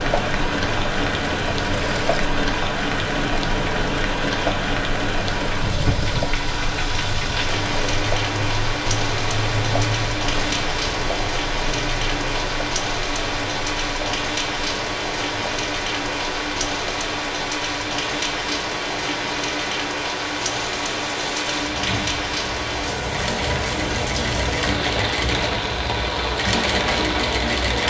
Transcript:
(no speech)